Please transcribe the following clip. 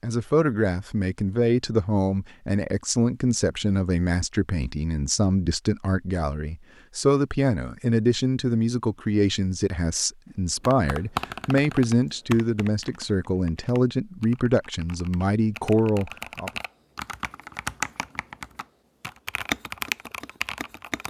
as a photograph may convey to the home an excellent conception of a master painting in some distant art gallery, so the piano, in addition to the musical creations it has inspired, may present to the domestic circle intelligent reproductions of mighty choral